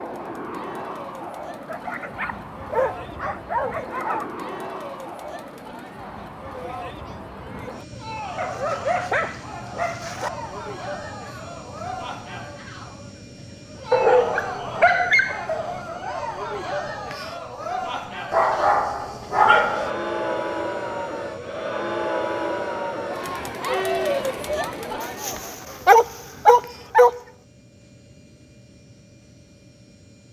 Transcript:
(no speech)